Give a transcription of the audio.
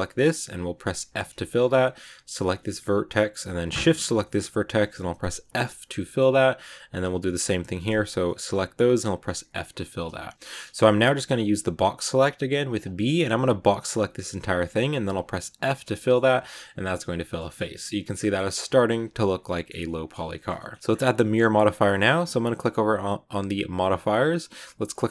like this, and we'll press F to fill that, select this vertex, and then shift select this vertex, and I'll press F to fill that, and then we'll do the same thing here. So select those, and I'll press F to fill that. So I'm now just going to use the box select again with B, and I'm going to box select this entire thing, and then I'll press F to fill that, and that's going to fill a face. So you can see that is starting to look like a low poly car. So let's add the mirror modifier now. So I'm going to click over on the modifiers. Let's click